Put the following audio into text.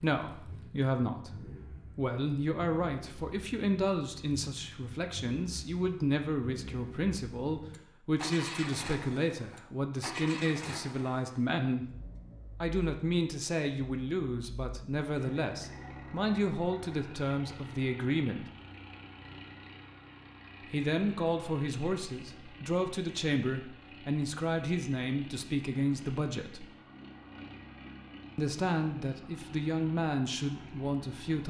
No, you have not. Well, you are right, for if you indulged in such reflections, you would never risk your principle, which is to the speculator what the skin is to civilized men. I do not mean to say you will lose, but nevertheless, mind you hold to the terms of the agreement. He then called for his horses, drove to the chamber, and inscribed his name to speak against the budget. Understand that if the young man should want a few